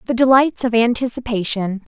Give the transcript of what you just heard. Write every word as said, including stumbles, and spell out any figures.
The delights of anticipation.